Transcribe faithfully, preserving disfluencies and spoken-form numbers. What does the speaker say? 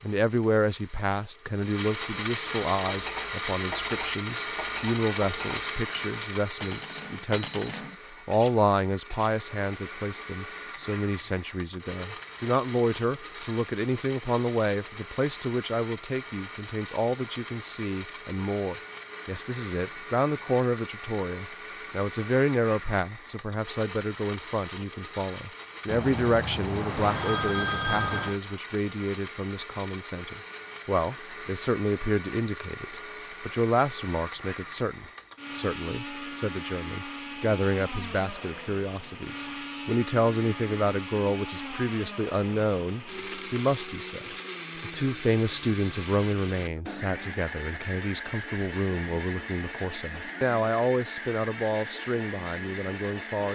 and everywhere as he passed, Kennedy looked with wistful eyes upon inscriptions, funeral vessels, pictures, vestments, utensils, all lying as pious hands had placed them so many centuries ago. Do not loiter to look at anything upon the way, for the place to which I will take you contains all that you can see, and more. Yes, this is it, round the corner of the trattoria. Now it's a very narrow path, so perhaps I'd better go in front, and you can follow. In every direction were the black openings of passages which radiated from this common center. Well, they certainly appeared to indicate it, but your last remarks make it certain. Certainly, said the German, gathering up his basket of curiosities. When he tells anything about a girl which is previously unknown, he must be so. The two famous students of Roman remains sat together in Kennedy's comfortable room overlooking the Corso. Now I always spin out a ball of string behind me when I'm going far